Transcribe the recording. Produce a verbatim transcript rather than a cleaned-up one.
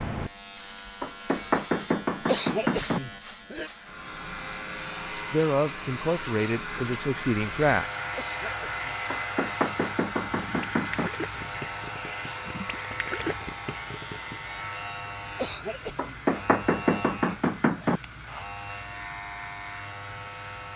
thereof incorporated in the succeeding track.